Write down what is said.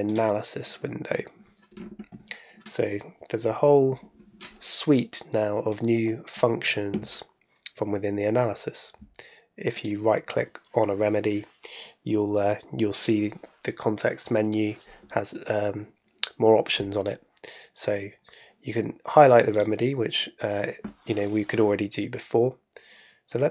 analysis window. So there's a whole suite now of new functions from within the analysis. If you right click on a remedy, you'll see the context menu has more options on it. So you can highlight the remedy, which we could already do before. So